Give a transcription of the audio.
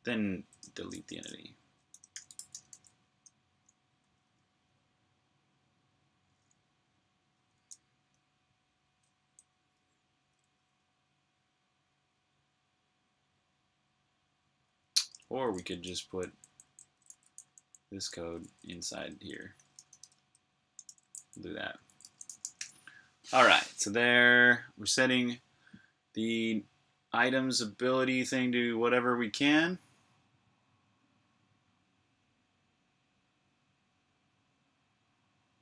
then delete the entity. Or we could just put this code inside here. Do that. All right, so there we're setting the items ability thing to whatever we can.